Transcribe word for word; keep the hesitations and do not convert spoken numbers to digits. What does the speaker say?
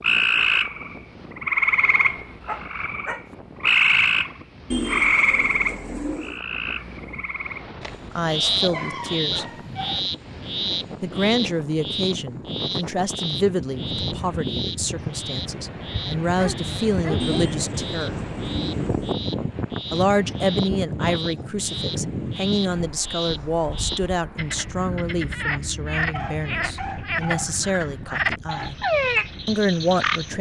Eyes filled with tears. The grandeur of the occasion contrasted vividly with the poverty of its circumstances and roused a feeling of religious terror. A large ebony and ivory crucifix hanging on the discolored wall stood out in strong relief from the surrounding bareness and necessarily caught the eye. Hunger and want were